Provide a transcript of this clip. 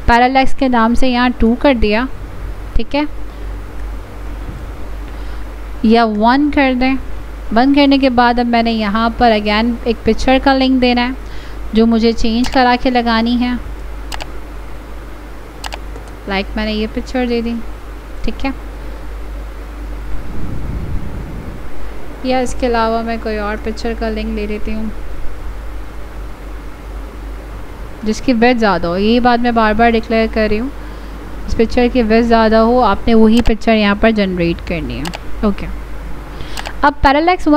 Parallax के नाम से यहाँ 2 कर दिया, ठीक है, या 1 कर दें। 1 करने के बाद अब मैंने यहाँ पर अगेन एक पिक्चर का लिंक देना है जो मुझे चेंज करा के लगानी है। लाइक मैंने ये पिक्चर दे दी, ठीक है, या इसके अलावा मैं कोई और पिक्चर का लिंक ले लेती हूँ जिसकी विड्थ ज़्यादा हो। ये बात मैं बार बार डिक्लेयर कर रही हूँ, इस पिक्चर की विड्थ ज़्यादा हो, आपने वही पिक्चर यहाँ पर जनरेट करनी है। ओके, अब पैरालैक्स